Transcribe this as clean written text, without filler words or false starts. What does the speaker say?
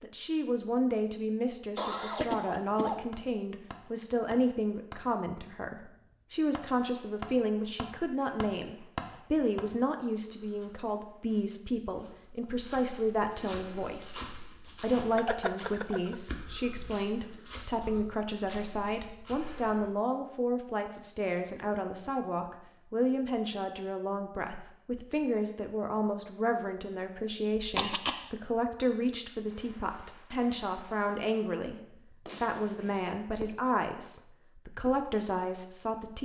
That she was one day to be mistress of Fastrada and all it contained was still anything but common to her. She was conscious of a feeling which she could not name. Billy was not used to being called "these people" in precisely that tone of voice. "I don't like to, with these," she explained, tapping the crutches at her side. Once down the long 4 flights of stairs and out on the sidewalk, William Henshaw drew a long breath. With fingers that were almost reverent in their appreciation, the collector reached for the teapot. Henshaw frowned angrily. That was the man, but his eyes! The collector's eyes sought the